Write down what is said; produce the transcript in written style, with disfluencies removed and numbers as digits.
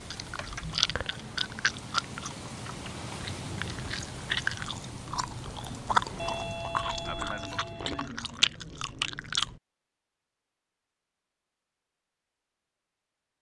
(no speech)